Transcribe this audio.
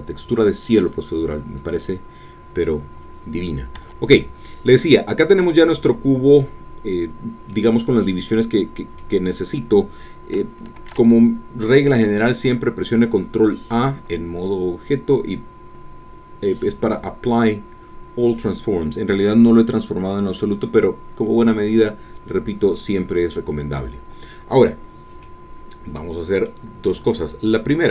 textura de cielo procedural, me parece, pero divina. Ok, le decía, acá tenemos ya nuestro cubo, digamos con las divisiones que necesito. Como regla general siempre presione control A en modo objeto y es para apply all transforms. En realidad no lo he transformado en absoluto, pero como buena medida, repito, siempre es recomendable. Ahora, vamos a hacer dos cosas. La primera,